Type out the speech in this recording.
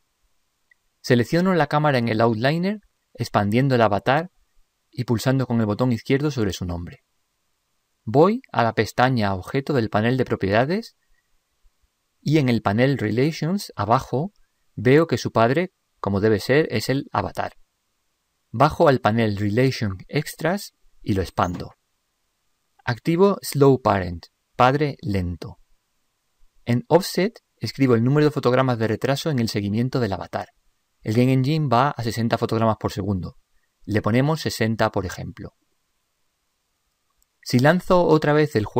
Selecciono la cámara en el outliner, expandiendo el avatar y pulsando con el botón izquierdo sobre su nombre. Voy a la pestaña Objeto del panel de propiedades y en el panel Relations, abajo, veo que su padre, como debe ser, es el avatar. Bajo al panel Relation Extras y lo expando. Activo Slow Parent, padre lento. En Offset escribo el número de fotogramas de retraso en el seguimiento del avatar. El Game Engine va a 60 fotogramas por segundo. Le ponemos 60 por ejemplo. Si lanzo otra vez el juego